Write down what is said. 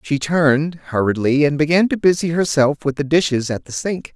She turned hurriedly and began to busy herself with the dishes at the sink.